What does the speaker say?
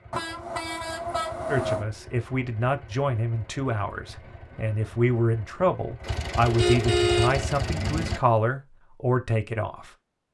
Archimus, if we did not join him in 2 hours, and if we were in trouble, I was either to tie something to his collar or take it off.